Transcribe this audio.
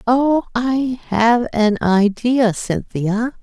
Oh, I have an idea, Cynthia.